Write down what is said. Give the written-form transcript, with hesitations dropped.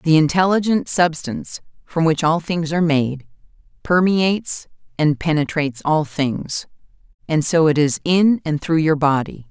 the intelligent substance from which all things are made, permeates and penetrates all things, and so it is in and through your body.